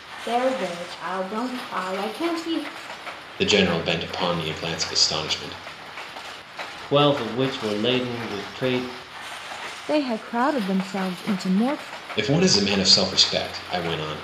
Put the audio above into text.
Very good, child. Don't cry. I can't see. The general bent upon me a glance of astonishment. 12 of which were laden with trade. They had crowded themselves into more. If one is a man of self-respect, I went on,